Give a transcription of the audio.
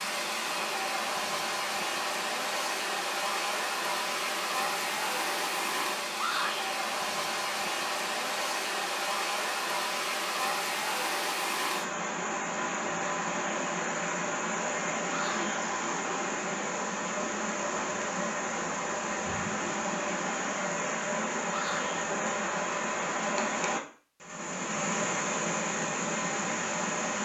(no speech)